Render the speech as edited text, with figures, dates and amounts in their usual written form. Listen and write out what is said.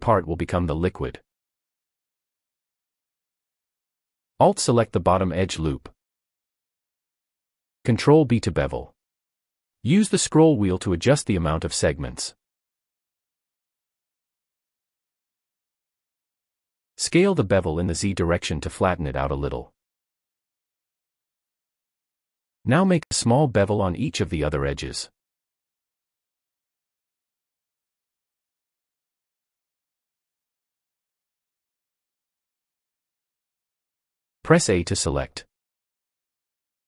part will become the liquid. Alt-select the bottom edge loop. Ctrl-B to bevel. Use the scroll wheel to adjust the amount of segments. Scale the bevel in the Z direction to flatten it out a little. Now make a small bevel on each of the other edges. Press A to select.